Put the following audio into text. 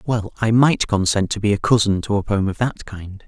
Well, I might consent to be a cousin to a poem of that kind.